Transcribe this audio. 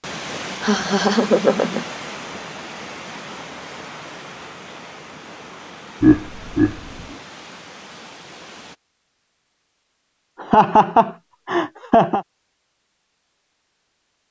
(no speech)